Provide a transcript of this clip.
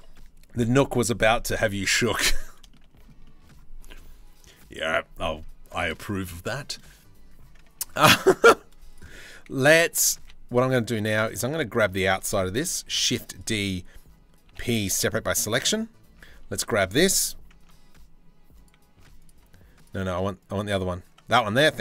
The Nook was about to have you shook. Yeah, oh, I approve of that. What I'm going to do now is I'm going to grab the outside of this, Shift D, P, separate by selection. Let's grab this. No, I want the other one. That one there.